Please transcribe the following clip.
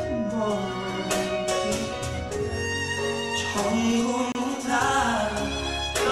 (no speech)